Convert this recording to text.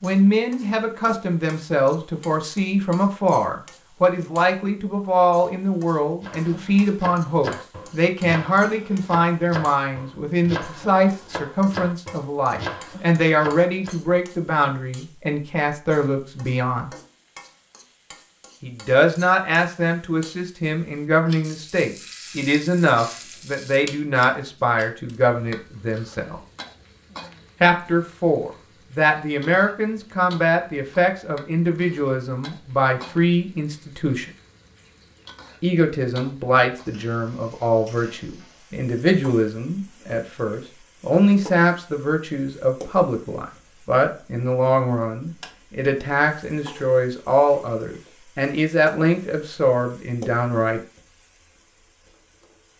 When men have accustomed themselves to foresee from afar what is likely to befall in the world and to feed upon hopes, they can hardly confine their minds within the precise circumference of life, and they are ready to break the boundary and cast their looks beyond. He does not ask them to assist him in governing the state. It is enough that they do not aspire to govern it themselves. Chapter 4. That the Americans combat the effects of individualism by free institutions. Egotism blights the germ of all virtue. Individualism, at first, only saps the virtues of public life, but in the long run it attacks and destroys all others, and is at length absorbed in downright